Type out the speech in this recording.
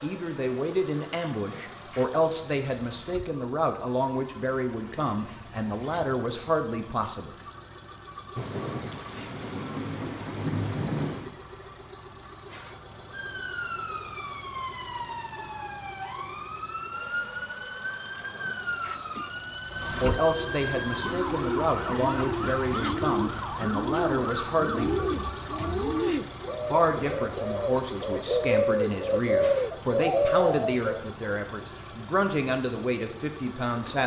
Either they waited in ambush, or else they had mistaken the route along which Barry would come, and the latter was hardly possible. Or else they had mistaken the route along which Barry would come, and the latter was hardly far different from the horses which scampered in his rear, for they pounded the earth with their efforts, grunting under the weight of 50-pound saddles.